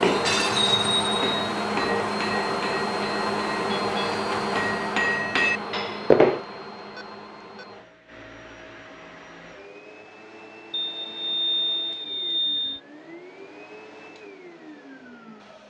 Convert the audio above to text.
(no speech)